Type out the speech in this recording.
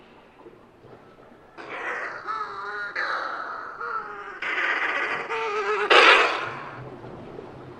(no speech)